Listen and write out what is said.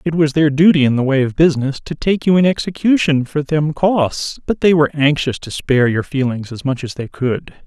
It was their duty in the way of business to take you in execution for them costs, but they were anxious to spare your feelings as much as they could.